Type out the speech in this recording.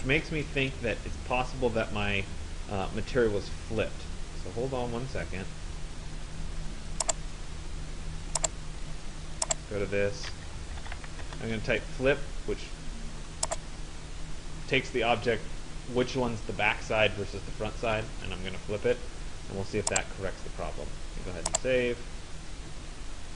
makes me think that it's possible that my material was flipped. So hold on 1 second. Go to this. I'm going to type flip, which takes the object, which one's the back side versus the front side, and I'm going to flip it, and we'll see if that corrects the problem. Go ahead and save.